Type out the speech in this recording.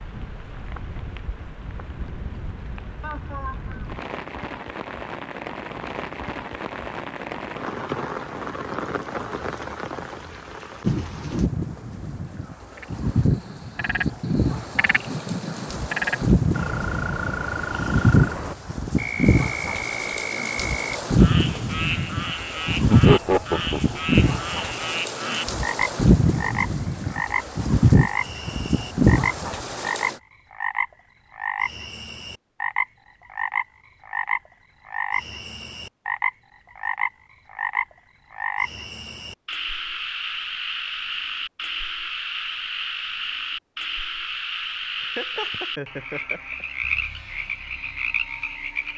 (no speech)